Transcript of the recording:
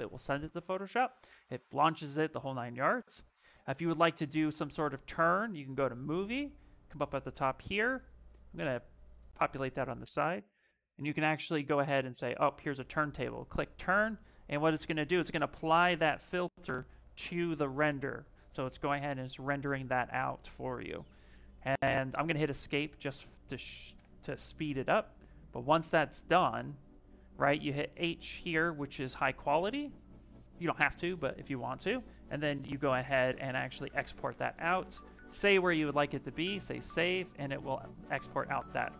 it will send it to Photoshop. It launches it the whole 9 yards. If you would like to do some sort of turn, you can go to Movie, come up at the top here. I'm going to populate that on the side. And you can actually go ahead and say, oh, here's a turntable. Click Turn. And what it's going to do is it's going to apply that filter to the render. So it's going ahead and it's rendering that out for you. And I'm going to hit Escape just to speed it up. But once that's done, right, you hit H here, which is high quality. You don't have to, but if you want to. And then you go ahead and actually export that out. Say where you would like it to be, say save, and it will export out that